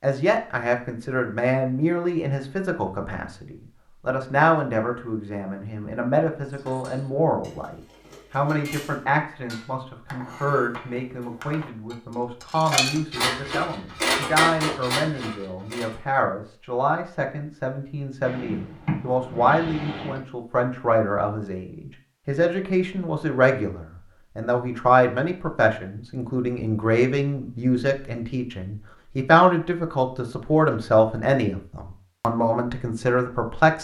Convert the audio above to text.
As yet I have considered man merely in his physical capacity. Let us now endeavor to examine him in a metaphysical and moral light. How many different accidents must have concurred to make him acquainted with the most common uses of this element? He died at Ermenonville, near Paris, July 2nd, 1778, the most widely influential French writer of his age. His education was irregular, and though he tried many professions, including engraving, music, and teaching, he found it difficult to support himself in any of them. One moment to consider the perplexity